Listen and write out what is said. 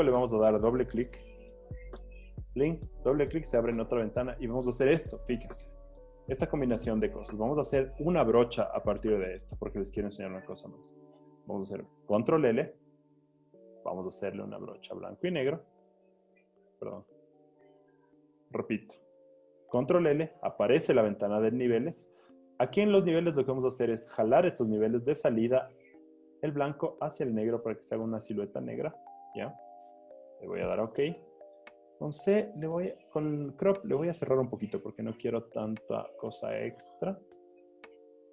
le vamos a dar doble clic. Link, doble clic, se abre en otra ventana y vamos a hacer esto, fíjense. Esta combinación de cosas. Vamos a hacer una brocha a partir de esto, porque les quiero enseñar una cosa más. Vamos a hacer control L. Vamos a hacerle una brocha blanco y negro. Perdón. Repito. Control L, aparece la ventana de niveles. Aquí en los niveles lo que vamos a hacer es jalar estos niveles de salida, el blanco hacia el negro para que se haga una silueta negra. ¿Ya? Le voy a dar OK. Con C, con crop le voy a cerrar un poquito porque no quiero tanta cosa extra.